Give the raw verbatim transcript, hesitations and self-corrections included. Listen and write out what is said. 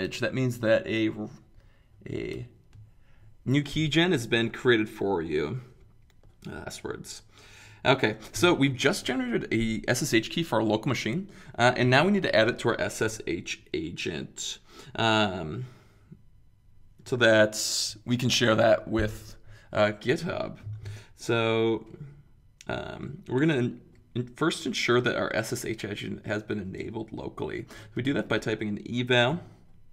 That means that a, a new keygen has been created for you. Uh, passwords. Okay, so we've just generated a S S H key for our local machine, uh, and now we need to add it to our S S H agent um, so that we can share that with uh, GitHub. So um, we're going to first ensure that our S S H agent has been enabled locally. We do that by typing in eval